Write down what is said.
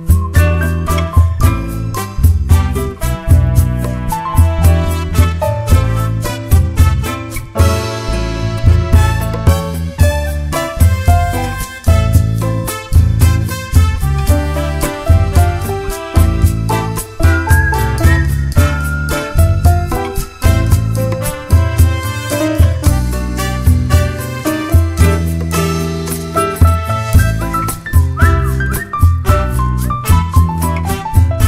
(no speech)